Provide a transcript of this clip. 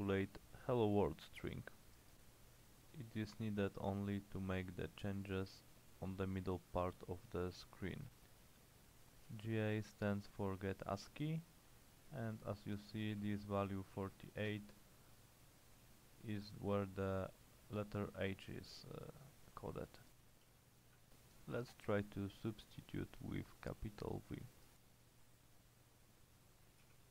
calculate hello world string. It is needed only to make the changes on the middle part of the screen. GA stands for get ASCII, and as you see, this value 48 is where the letter H is coded. Let's try to substitute with capital V.